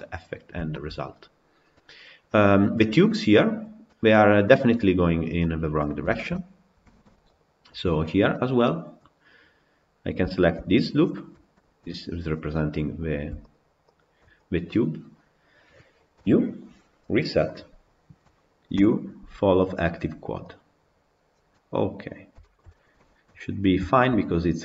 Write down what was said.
the effect and the result. The tubes here, they are definitely going in the wrong direction. So here as well, I can select this loop. This is representing the tube. U, reset. U, fall of active quad. Okay. Should be fine because it's